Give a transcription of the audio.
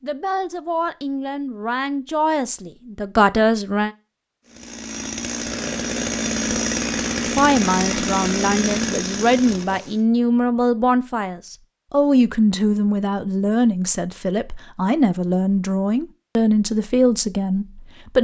The bells of all England rang joyously, the gutters ran 5 miles round London was reddened by innumerable bonfires. "Oh, you can do them without learning," said Philip. "I never learned drawing." Turn into the fields again. But